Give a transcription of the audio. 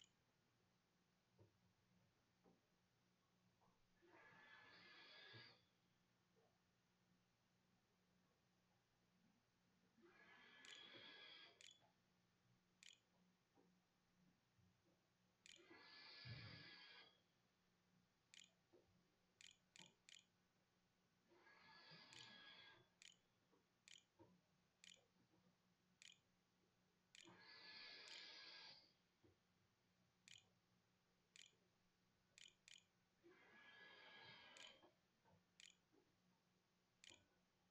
(no speech)